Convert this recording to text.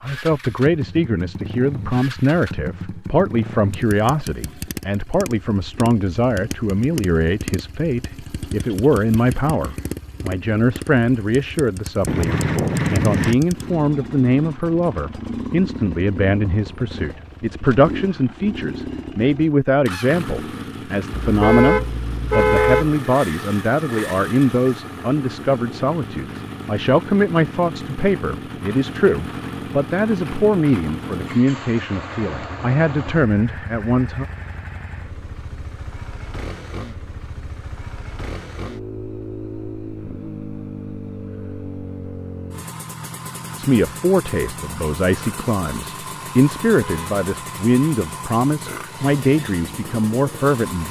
I felt the greatest eagerness to hear the promised narrative, partly from curiosity, and partly from a strong desire to ameliorate his fate if it were in my power. My generous friend reassured the suppliant, and on being informed of the name of her lover, instantly abandoned his pursuit. Its productions and features may be without example, as the phenomena of the heavenly bodies undoubtedly are in those undiscovered solitudes. I shall commit my thoughts to paper, it is true, but that is a poor medium for the communication of feeling. I had determined at one time me a foretaste of those icy climes. Inspirited by this wind of promise, my daydreams become more fervent and